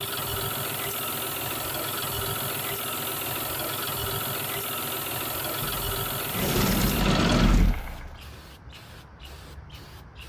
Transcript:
(no speech)